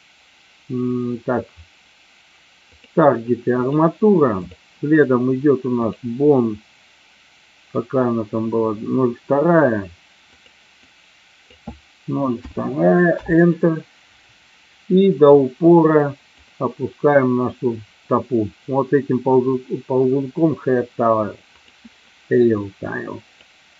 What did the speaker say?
Так, таргеты арматура. Следом идет у нас бон. Какая она там была? 0,2. 0,2. Enter. И до упора опускаем нашу стопу. Вот этим ползунком Head Tail.